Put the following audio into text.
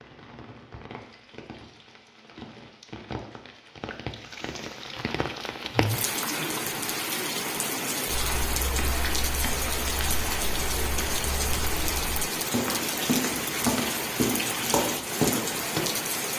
(no speech)